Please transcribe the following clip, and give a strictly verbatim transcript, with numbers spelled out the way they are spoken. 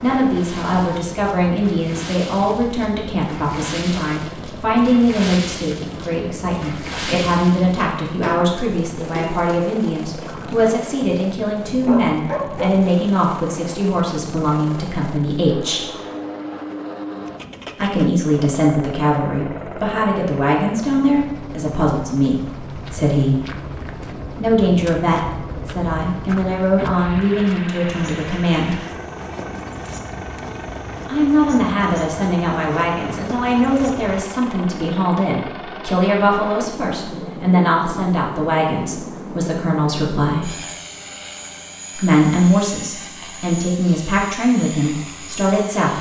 None of these, however, discovering Indians, they all returned to camp about the same time, finding it in a state of great excitement, it having been attacked a few hours previously by a party of Indians, who had succeeded in killing two men and in making off with sixty horses belonging to Company H. I can easily descend with the cavalry, but how to get the wagons down there is a puzzle to me, said he. No danger of that, said I, and then I rode on, leaving him to return to the command. I am not in the habit of sending out my wagons until I know that there is something to be hauled in. Kill your buffaloes first, and then I'll send out the wagons, was the colonel's reply. Men and horses, and taking his pack train with him, started south